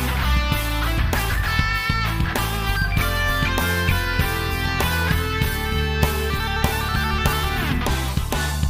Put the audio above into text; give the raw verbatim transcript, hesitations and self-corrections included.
(no speech)